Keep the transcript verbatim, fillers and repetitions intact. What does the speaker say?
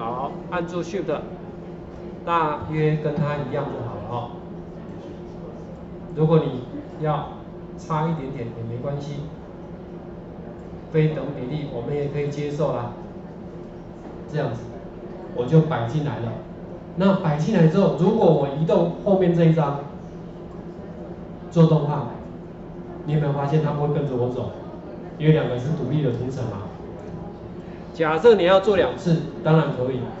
好，按住 Shift， 大约跟它一样就好了哦。如果你要差一点点也没关系，非等比例我们也可以接受啦。这样子，我就摆进来了。那摆进来之后，如果我移动后面这一张做动画，你有没有发现它不会跟着我走？因为两个是独立的图层嘛。假设你要做两次，当然可以。